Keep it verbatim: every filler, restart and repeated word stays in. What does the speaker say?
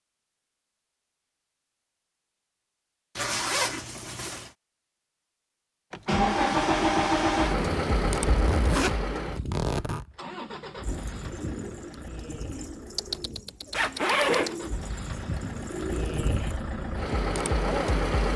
(no speech)